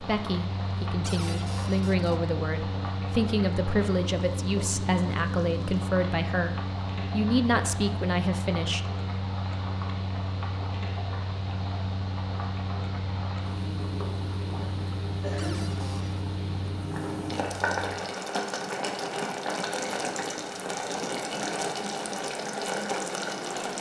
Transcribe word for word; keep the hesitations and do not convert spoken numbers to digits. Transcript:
Becky, he continued, lingering over the word, thinking of the privilege of its use as an accolade conferred by her. You need not speak when I have finished.